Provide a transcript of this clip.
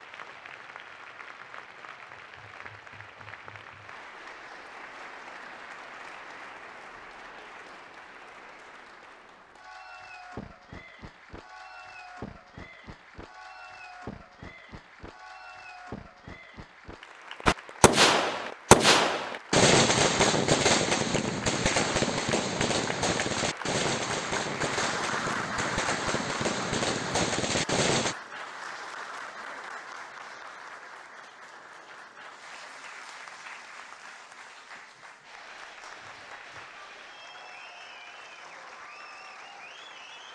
(no speech)